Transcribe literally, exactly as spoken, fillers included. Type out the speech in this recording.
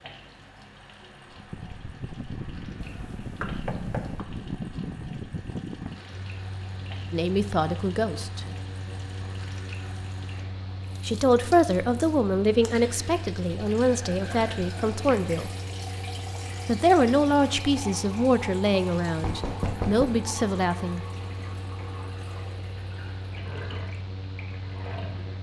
A methodical ghost. She told further of the woman leaving unexpectedly on Wednesday of that week from Thornville. That there were no large pieces of water laying around, no bits of laughing.